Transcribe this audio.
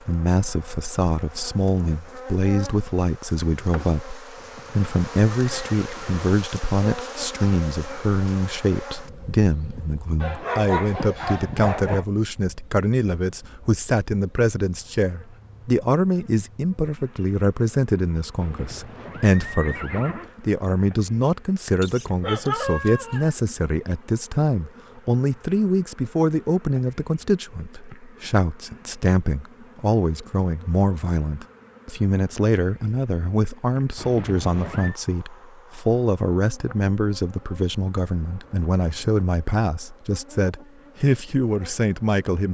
The massive facade of Smolny blazed with lights as we drove up, and from every street converged upon it streams of hurrying shapes, dim in the gloom. I went up to the counter-revolutionist Kornilovitz, who sat in the president's chair. The army is imperfectly represented in this Congress, and furthermore, the army does not consider the Congress of Soviets necessary at this time, only 3 weeks before the opening of the Constituent. Shouts and stamping, always growing more violent. A few minutes later, another, with armed soldiers on the front seat, full of arrested members of the provisional government, and when I showed my pass, just said, "If you were St. Michael himself,